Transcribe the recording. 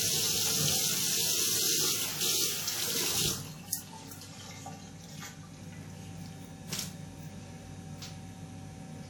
(no speech)